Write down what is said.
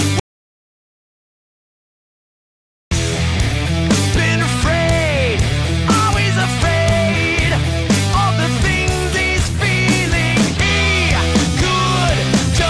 (no speech)